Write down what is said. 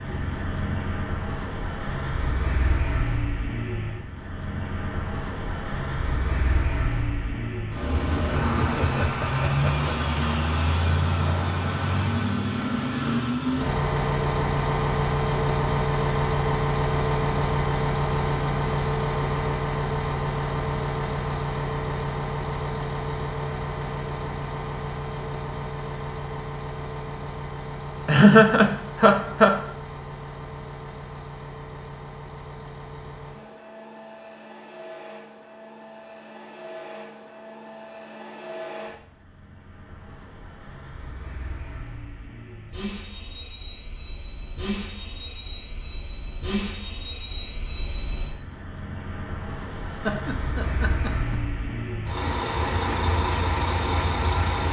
(no speech)